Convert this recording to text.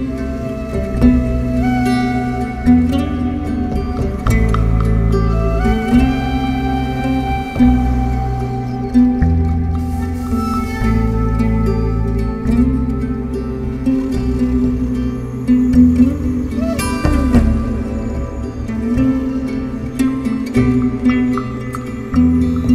(no speech)